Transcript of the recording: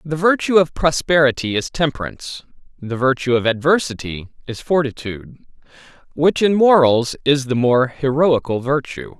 The virtue of prosperity is temperance. The virtue of adversity is fortitude. Which in morals is the more heroical virtue?